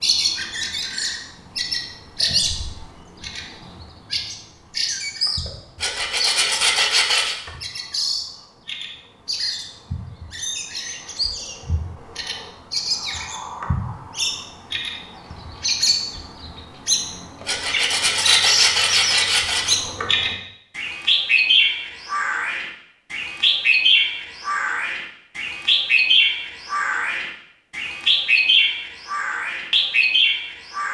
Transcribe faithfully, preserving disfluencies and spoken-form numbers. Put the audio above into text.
(no speech)